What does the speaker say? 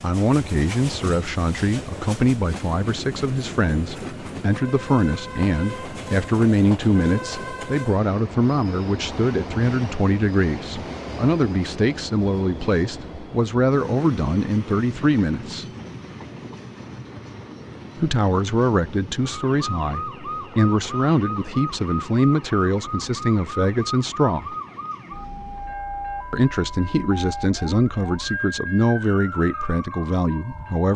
On one occasion, Suresh Chantry, accompanied by 5 or 6 of his friends, entered the furnace and, after remaining 2 minutes, they brought out a thermometer which stood at 320 degrees. Another beefsteak, similarly placed, was rather overdone in 33 minutes. 2 towers were erected 2 stories high and were surrounded with heaps of inflamed materials consisting of faggots and straw. Our interest in heat resistance has uncovered secrets of no very great practical value, however,